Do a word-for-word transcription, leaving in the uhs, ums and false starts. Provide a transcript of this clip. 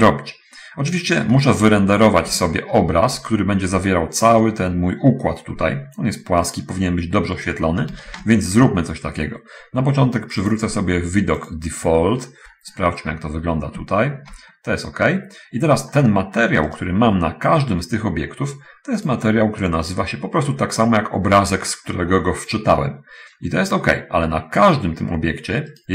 robić? Oczywiście muszę wyrenderować sobie obraz, który będzie zawierał cały ten mój układ tutaj. On jest płaski, powinien być dobrze oświetlony, więc zróbmy coś takiego. Na początek przywrócę sobie widok default. Sprawdźmy, jak to wygląda tutaj. To jest OK. I teraz ten materiał, który mam na każdym z tych obiektów, to jest materiał, który nazywa się po prostu tak samo jak obrazek, z którego go wczytałem. I to jest OK, ale na każdym tym obiekcie